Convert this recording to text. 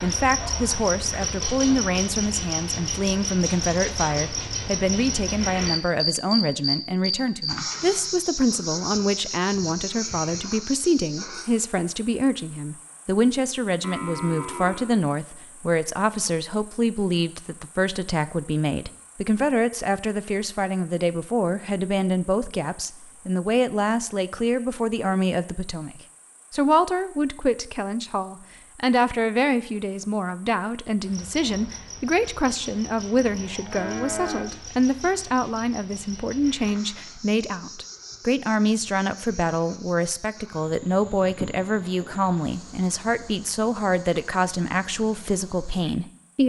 In fact, his horse, after pulling the reins from his hands and fleeing from the Confederate fire, had been retaken by a member of his own regiment and returned to him. This was the principle on which Anne wanted her father to be proceeding, his friends to be urging him. The Winchester Regiment was moved far to the north, where its officers hopefully believed that the first attack would be made. The Confederates, after the fierce fighting of the day before, had abandoned both gaps, and the way at last lay clear before the Army of the Potomac. Sir Walter would quit Kellynch Hall, and after a very few days more of doubt and indecision, the great question of whither he should go was settled, and the first outline of this important change made out. Great armies drawn up for battle were a spectacle that no boy could ever view calmly, and his heart beat so hard that it caused him actual physical pain.